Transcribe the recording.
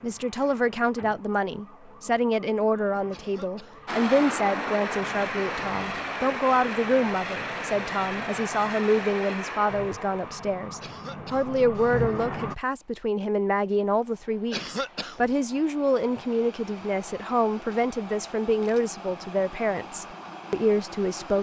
Mr. Tulliver counted out the money, setting it in order on the table, and then said, glancing sharply at Tom, "Don't go out of the room, Mother," said Tom, as he saw her moving when his father was gone upstairs. Hardly a word or look had passed between him and Maggie in all the 3 weeks, but his usual incommunicativeness at home prevented this from being noticeable to their parents. Ears to his spoken